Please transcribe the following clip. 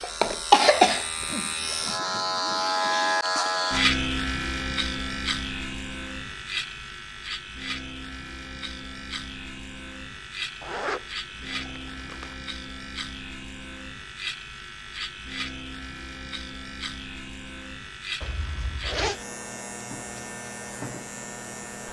(no speech)